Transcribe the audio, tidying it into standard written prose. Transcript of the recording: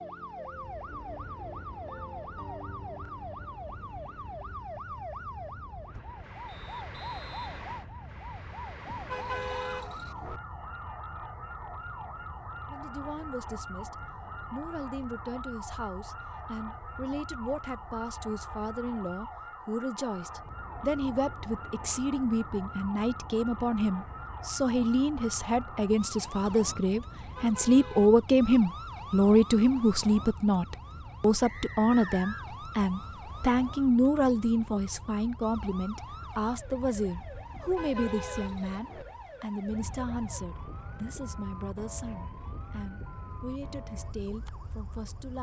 When the divan was dismissed, Nur al-Din returned to his house and related what had passed to his father-in-law, who rejoiced. Then he wept with exceeding weeping, and night came upon him. So he leaned his head against his father's grave, and sleep overcame him. Glory to him who sleepeth not. Rose up to honor them, and, thanking Nur al-Din for his fine compliment, asked the Wazir, "Who may be this young man?" And the minister answered, "This is my brother's son," and related his tale from first to last.